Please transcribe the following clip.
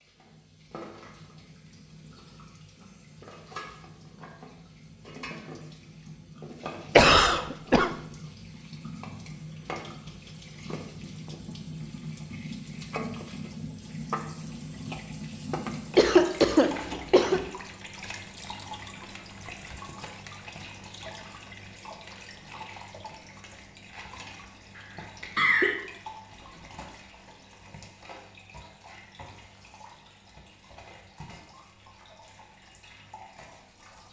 (no speech)